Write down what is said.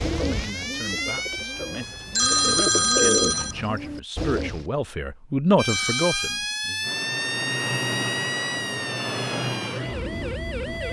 turned Baptist or Methodist, the reverend gentleman in charge of his spiritual welfare would not have forgotten.